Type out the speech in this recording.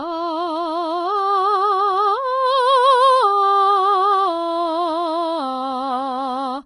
(no speech)